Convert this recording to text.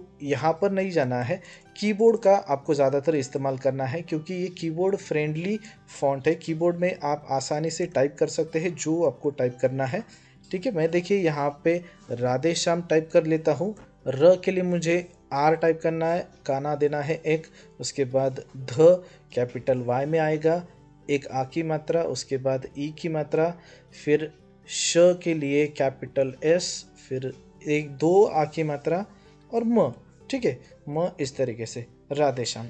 यहाँ पर नहीं जाना है, कीबोर्ड का आपको ज़्यादातर इस्तेमाल करना है क्योंकि ये कीबोर्ड फ्रेंडली फ़ॉन्ट है। कीबोर्ड में आप आसानी से टाइप कर सकते हैं जो आपको टाइप करना है। ठीक है, मैं देखिए यहाँ पे राधे श्याम टाइप कर लेता हूँ। र के लिए मुझे R टाइप करना है, काना देना है एक, उसके बाद ध कैपिटल Y में आएगा, एक आ की मात्रा, उसके बाद ई की मात्रा, फिर श के लिए कैपिटल S, फिर एक 2 आ की मात्रा और म। ठीक है, म इस तरीके से राधे श्याम।